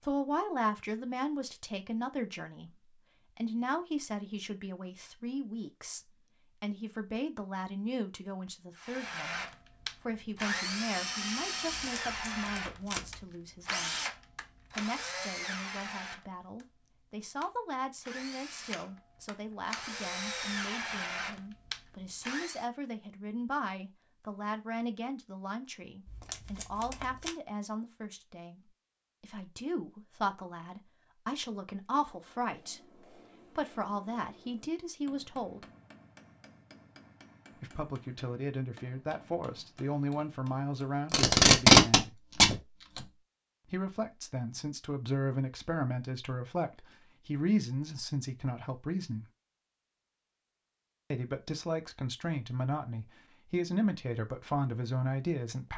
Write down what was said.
So a while after the man was to take another journey, and now he said he should be away 3 weeks, and he forbade the lad anew to go into the third one, for if he went in there he might just make up his mind at once to lose his life. The next day when they went out to battle, they saw the lad sitting there still, so they laughed again and made game of him. But as soon as ever they had ridden by, the lad ran again to the lime tree, and all happened as on the first day. "If I do," thought the lad, "I shall look an awful fright." But for all that, he did as he was told. If public utility had interfered, that forest, the only one for miles around, would still be standing. He reflects then, since to observe and experiment is to reflect. He reasons, since he cannot help reasoning. But dislikes constraint and monotony. He is an imitator, but fond of his own ideas, and